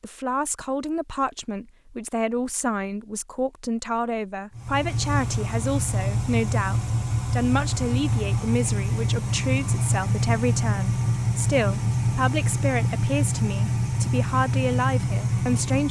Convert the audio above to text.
The flask holding the parchment which they had all signed was corked and tiled over. Private charity has also, no doubt, done much to alleviate the misery which obtrudes itself at every turn. Still, public spirit appears to me to be hardly alive here, and strange